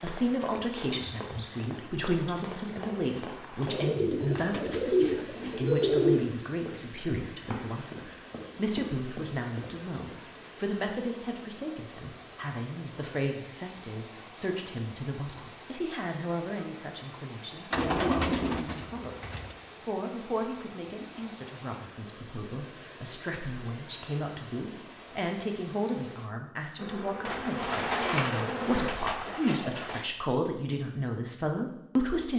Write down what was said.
A scene of altercation now ensued between Robinson and the lady, which ended in a bout of fisticuffs, in which the lady was greatly superior to the philosopher. Mr. Booth was now left alone, for the Methodist had forsaken him, having, as the phrase of the sect is, searched him to the bottom. If he had, however, any such inclinations, he had no opportunity to follow them; for, before he could make any answer to Robinson's proposal, a strapping wench came up to Booth, and, taking hold of his arm, asked him to walk aside, saying, "What a pox! Are you such fresh coal that you do not know this fellow?" Booth was standing